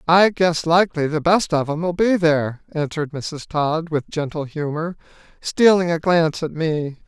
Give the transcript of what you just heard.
"I guess likely the best of 'em will be there," answered Mrs. Todd with gentle humor, stealing a glance at me.